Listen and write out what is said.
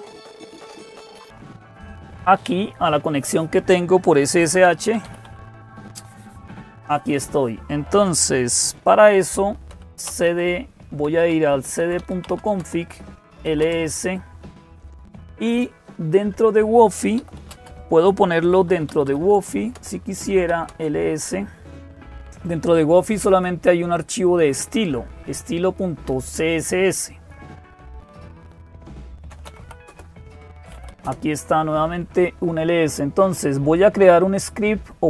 aquí a la conexión que tengo por SSH. Aquí estoy. Entonces, para eso cd, voy a ir al cd.config ls y dentro de Wofi puedo ponerlo dentro de Wofi si quisiera ls. Dentro de Wofi solamente hay un archivo de estilo, estilo.css. Aquí está nuevamente un ls. Entonces voy a crear un script o